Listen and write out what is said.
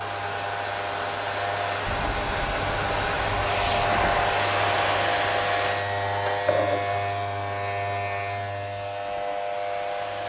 (no speech)